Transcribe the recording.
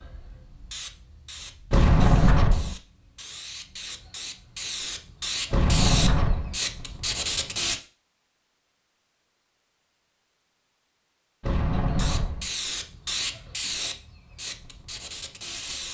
(no speech)